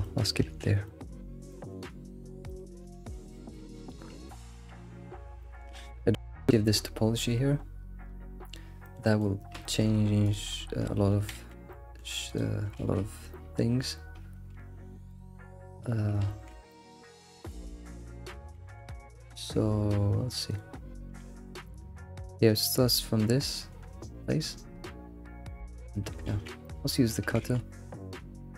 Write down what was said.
I'll skip it there. I give this topology here. That will change a lot of things. So let's see. Yeah, it starts from this place. And, yeah, let's use the cutter.